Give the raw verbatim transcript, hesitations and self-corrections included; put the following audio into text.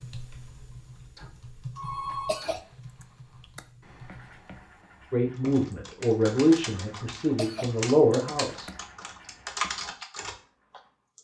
Great movement or revolution had proceeded from the lower house.